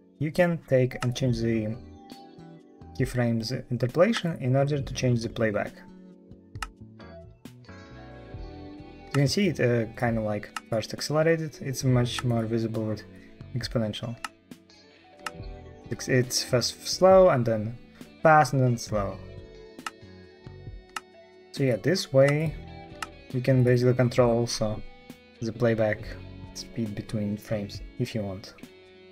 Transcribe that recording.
You can take and change the keyframes interpolation in order to change the playback. You can see it kind of like first accelerated, it's much more visible with exponential. It's first slow and then fast and then slow. So yeah, this way you can basically control also the playback speed between frames if you want.